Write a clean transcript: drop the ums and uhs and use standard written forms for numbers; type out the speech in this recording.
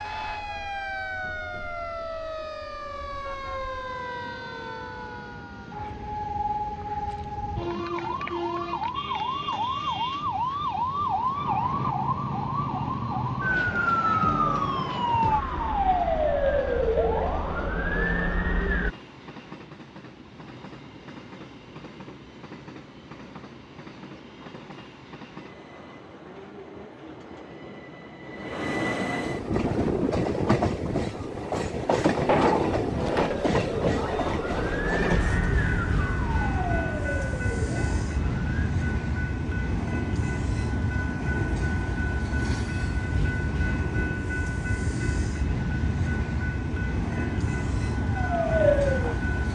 (no speech)